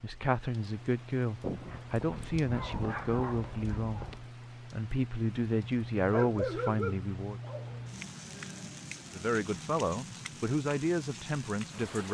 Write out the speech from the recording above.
Miss Catherine is a good girl. I don't fear that she will go willfully wrong, and people who do their duty are always finally rewarded. A very good fellow, but whose ideas of temperance differed